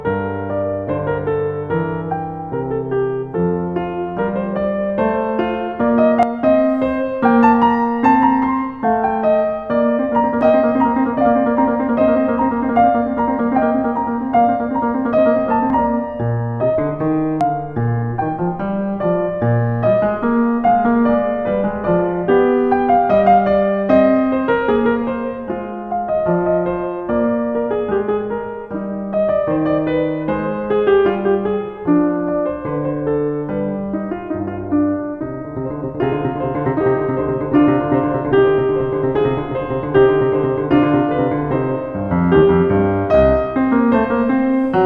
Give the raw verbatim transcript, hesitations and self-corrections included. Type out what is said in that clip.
(no speech)